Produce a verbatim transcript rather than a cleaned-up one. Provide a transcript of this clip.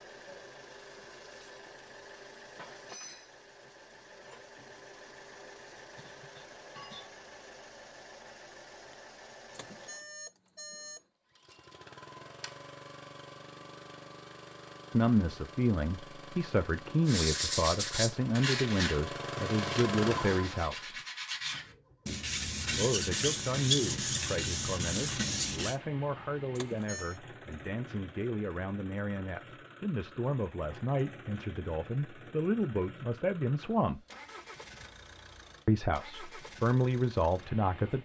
Numbness of feeling, he suffered keenly at the thought of passing under the windows of his good little fairy's house. "Oh, the joke's on you!" cried his tormentors, laughing more heartily than ever, and dancing gaily around the marionette. "In the storm of last night," answered the Dolphin, "the little boat must have been swamped." Fairy's house, firmly resolved to knock at the